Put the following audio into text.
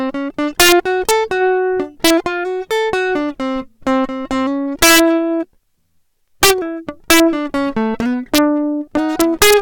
(no speech)